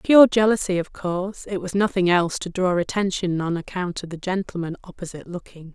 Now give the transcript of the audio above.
Pure jealousy, of course. It was nothing else to draw attention on account of the gentleman opposite looking.